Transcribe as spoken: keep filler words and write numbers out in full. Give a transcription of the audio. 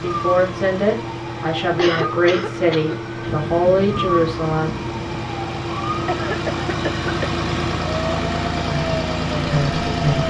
Before it's ended, I shall be in a great city, the holy Jerusalem.